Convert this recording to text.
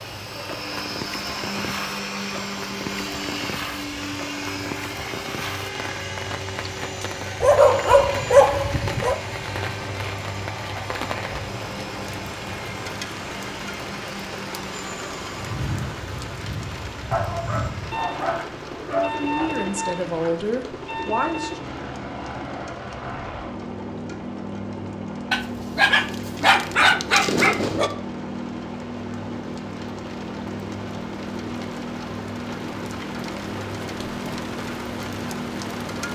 Instead of older, wise.